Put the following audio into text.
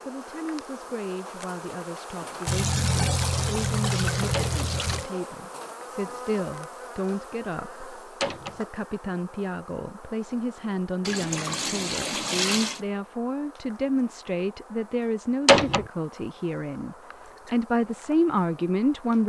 The lieutenant was grave while the others talked evasively, raising the magnificence of the table. "Sit still. Don't get up," said Capitan Tiago, placing his hand on the young man's shoulder. "Seems, therefore, to demonstrate that there is no difficulty herein, and by the same argument one